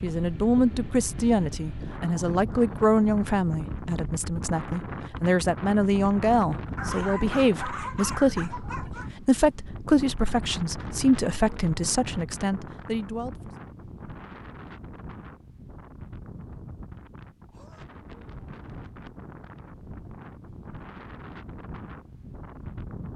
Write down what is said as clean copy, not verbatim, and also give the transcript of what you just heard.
She is an adornment to Christianity, and has a likely grown young family, added Mr. McSnagley. And there's that mannerly young gal, so well behaved, Miss Clitty. In fact, Clitty's perfections seemed to affect him to such an extent that he dwelt...